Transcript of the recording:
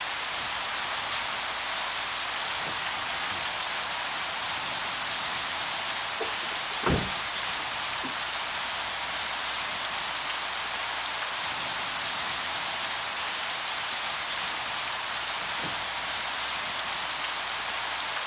(no speech)